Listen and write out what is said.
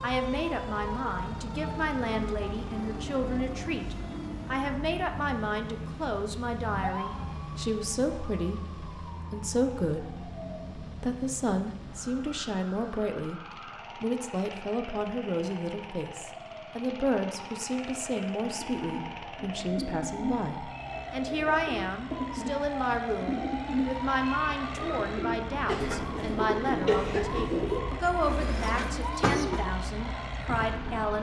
I have made up my mind to give my landlady and her children a treat. I have made up my mind to close my diary. She was so pretty and so good that the sun seemed to shine more brightly when its light fell upon her rosy little face, and the birds who seemed to sing more sweetly when she was passing by. And here I am, still in my room, with my mind torn by doubts and my letter on the table. Go over the backs of 10,000, cried Ellen.